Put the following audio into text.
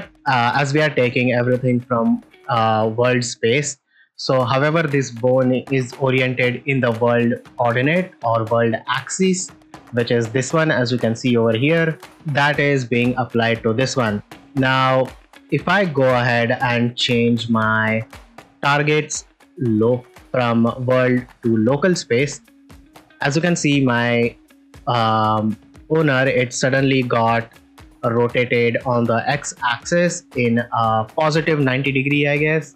as we are taking everything from world space. So however, this bone is oriented in the world coordinate or world axis, which is this one, as you can see over here, that is being applied to this one. Now if I go ahead and change my targets from world to local space, as you can see, my owner, it suddenly got rotated on the x-axis in a positive 90 degree, I guess.